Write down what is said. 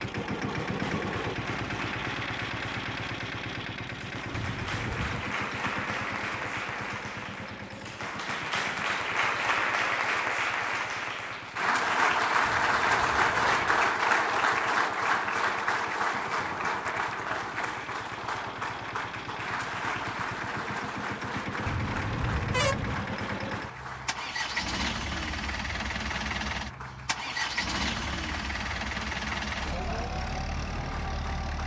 (no speech)